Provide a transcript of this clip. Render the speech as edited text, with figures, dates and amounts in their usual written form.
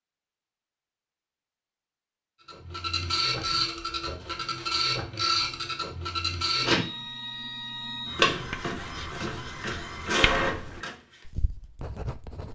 (no speech)